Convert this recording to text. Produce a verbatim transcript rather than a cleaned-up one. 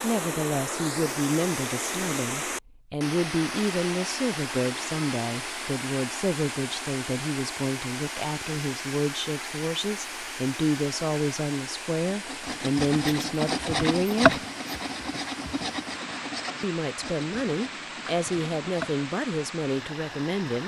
Nevertheless, he would remember the sterling, and would be even the Silverbridge someday. Did Lord Silverbridge think that he was going to look after his lordship's horses, and do this always on the square, and then be snubbed for doing it? He might spend money, as he had nothing but his money to recommend him.